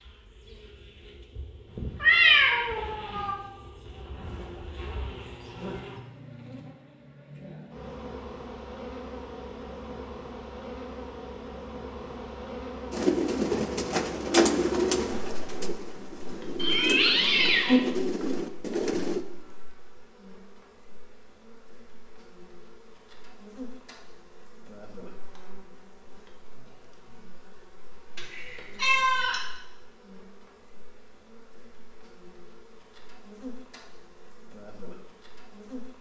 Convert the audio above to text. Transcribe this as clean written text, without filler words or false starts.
(no speech)